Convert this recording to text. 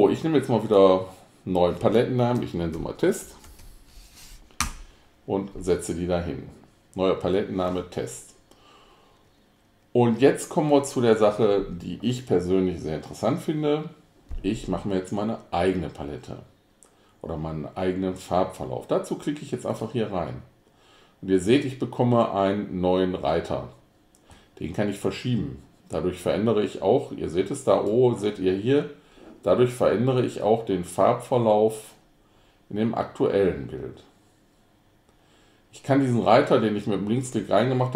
Ich nehme jetzt mal wieder einen neuen Palettennamen, ich nenne sie mal Test und setze die dahin. Neuer Palettenname Test. Und jetzt kommen wir zu der Sache, die ich persönlich sehr interessant finde. Ich mache mir jetzt meine eigene Palette oder meinen eigenen Farbverlauf. Dazu klicke ich jetzt einfach hier rein. Und ihr seht, ich bekomme einen neuen Reiter. Den kann ich verschieben. Dadurch verändere ich auch, ihr seht es da, seht ihr hier, dadurch verändere ich auch den Farbverlauf in dem aktuellen Bild. Ich kann diesen Reiter, den ich mit dem Linksklick reingemacht